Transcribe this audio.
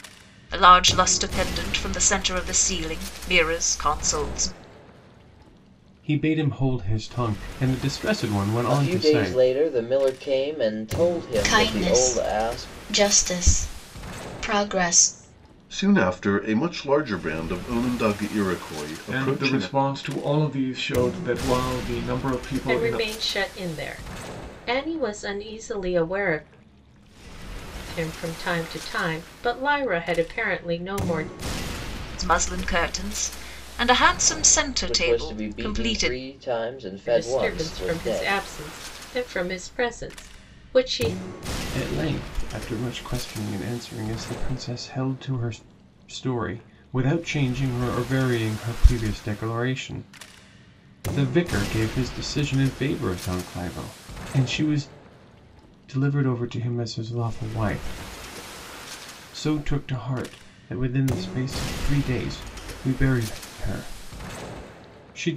A large lustre pendant from the centre of the ceiling, mirrors, consoles. He bade him hold his tongue, and the distressed one went on to say... A few days later, the miller came and told him kindness, that the old ass... justice, progress. Soon after, a much larger band of Onondaga Iroquois approached... And the response to all of these showed that while the number of people... had remained shut in there. Annie was uneasily aware of him from time to time, but Lyra had apparently no more... muslin curtains, and a handsome centre table, completed 3 times and fed disturbance from his absence and from his presence, which she... At length, after much questioning and answering, as the princess held to her story, without changing or varying her previous declaration, the vicar gave his decision in favor of Don Clivo, and she was delivered over to him as his lawful wife. So took to heart that within the space of 3 days we buried her.